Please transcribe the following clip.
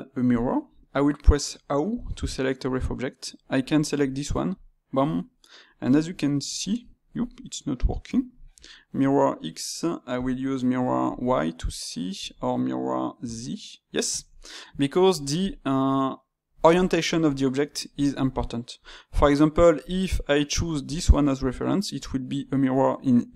a mirror. I will press AU to select a ref object. I can select this one, boom, and as you can see, it's not working. Mirror X, I will use mirror Y to C, or mirror Z, yes, because the orientation of the object is important. For example, if I choose this one as reference, it will be a mirror in